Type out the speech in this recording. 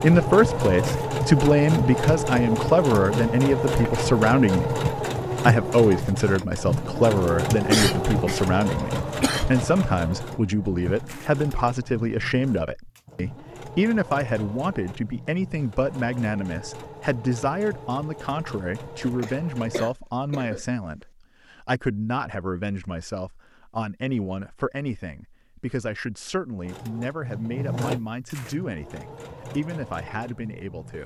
In the first place, to blame because I am cleverer than any of the people surrounding me. I have always considered myself cleverer than any of the people surrounding me, and sometimes, would you believe it, have been positively ashamed of it. Even if I had wanted to be anything but magnanimous, had desired on the contrary to revenge myself on my assailant, I could not have revenged myself on anyone for anything, because I should certainly never have made up my mind to do anything, even if I had been able to.